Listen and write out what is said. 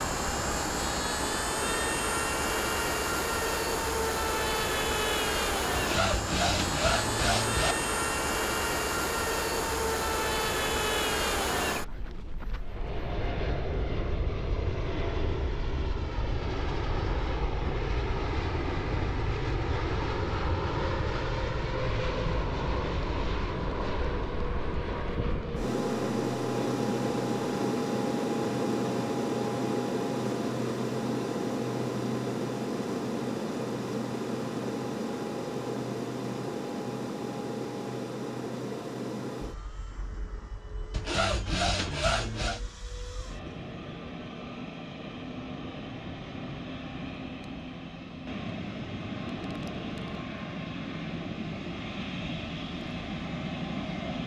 (no speech)